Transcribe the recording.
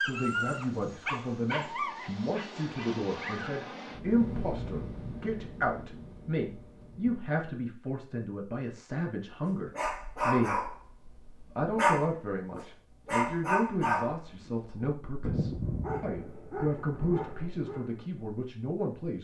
So they grabbed you by the scruff of the neck, marched you to the door, and said, "Imposter, get out." Me, you have to be forced into it by a savage hunger. Me, I don't go out very much, and you're going to exhaust yourself to no purpose. I, who have composed pieces for the keyboard which no one plays,